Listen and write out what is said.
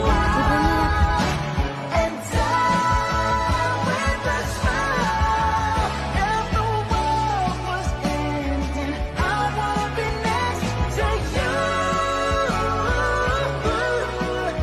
(no speech)